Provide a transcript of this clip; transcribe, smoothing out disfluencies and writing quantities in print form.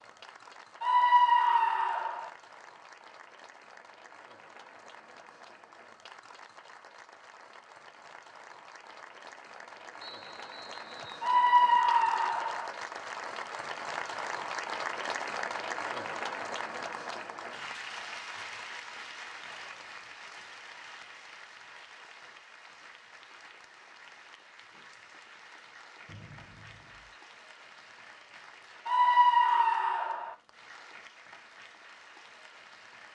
(no speech)